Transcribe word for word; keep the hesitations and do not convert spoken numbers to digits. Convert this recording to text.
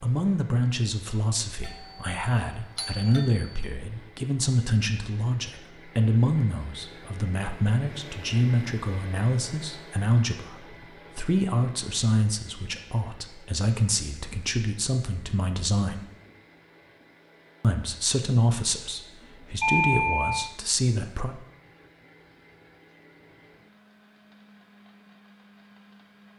Among the branches of philosophy, I had, at an earlier period, given some attention to logic, and among those, of the mathematics to geometrical analysis and algebra, three arts or sciences which ought, as I conceived, to contribute something to my design. Sometimes certain officers, whose duty it was to see that pro